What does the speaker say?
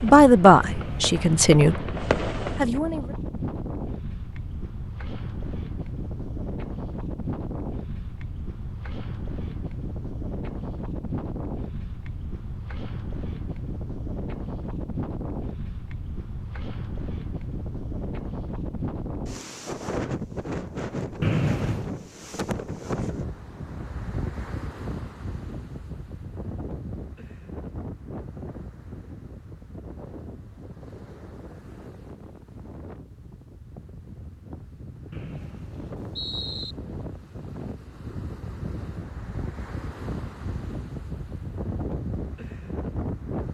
By the by, she continued, have you any...